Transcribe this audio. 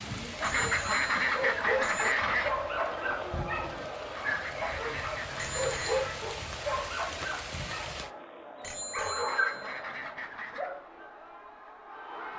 (no speech)